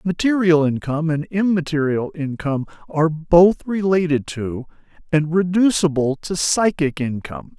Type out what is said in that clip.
Material income and immaterial income are both related to and reducible to psychic income.